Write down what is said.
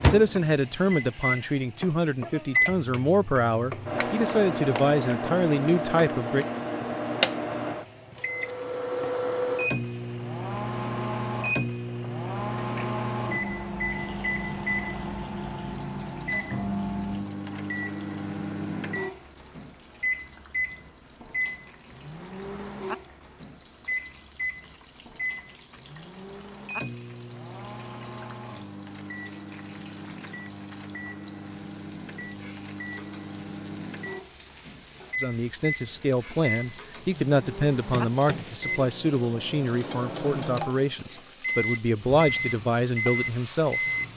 Citizen had determined upon treating 250 tons or more per hour, he decided to devise an entirely new type of brake. On the extensive scale planned, he could not depend upon the market to supply suitable machinery for important operations, but would be obliged to devise and build it himself.